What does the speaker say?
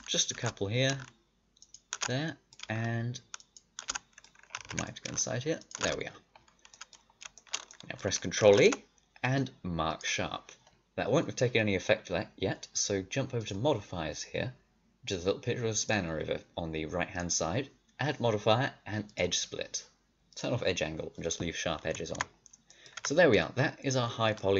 just a couple here, there, and I might have to go inside here. There we are. Now press Ctrl-E and mark sharp. That won't have taken any effect for that yet, so jump over to modifiers here, which is a little picture of a spanner over on the right hand side. Add modifier and edge split. Turn off edge angle and just leave sharp edges on. So there we are. That is our high poly